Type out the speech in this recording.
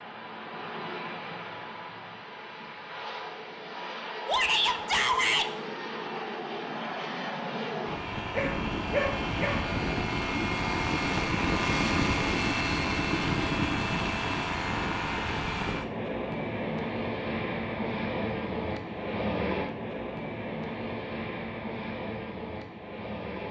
What are you doing?